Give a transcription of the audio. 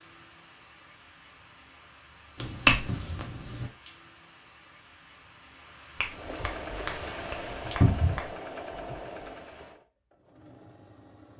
(no speech)